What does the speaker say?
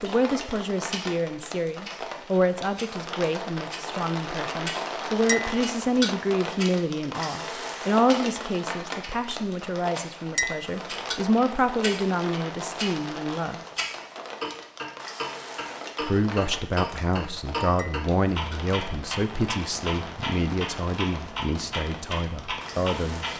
But where this pleasure is severe and serious, or where its object is great and makes a strong impression, or where it produces any degree of humility and awe, in all of these cases the passion which arises from the pleasure is more properly denominated esteem than love. Prue rushed about the house and garden, whining and yelping so piteously that Amelia tied him up, and he stayed tied up. Garden,